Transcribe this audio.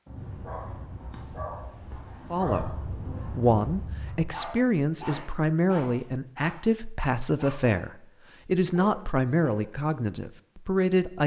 Follow. 1. Experience is primarily an active-passive affair. It is not primarily cognitive, operated